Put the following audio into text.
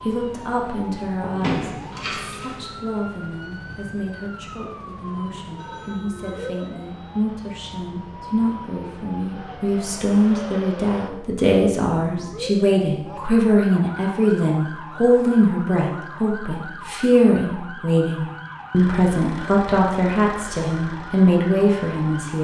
He looked up into her eyes. Such love in them as made her choke with emotion, and he said faintly, Mutter Shem, do not grieve for me. We have stormed the redoubt. The day is ours. She waited, quivering in every limb, holding her breath, hoping, fearing, waiting. And present plucked off their hats to him and made way for him as he